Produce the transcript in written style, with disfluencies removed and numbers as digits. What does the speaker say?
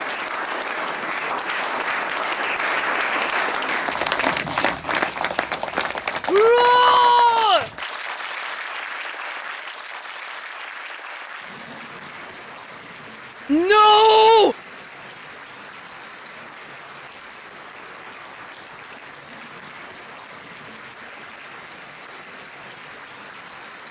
No!